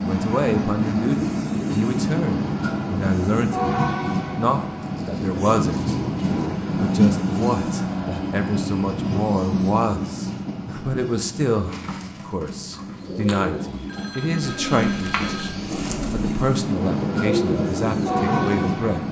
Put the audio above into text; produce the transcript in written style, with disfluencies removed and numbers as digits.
went away upon duty, and he returned, and I learnt not that there wasn't, but just what that ever so much more was. But it was still, of course, denied to me. It is a trite requisition, but the personal application of it is apt to take away the breath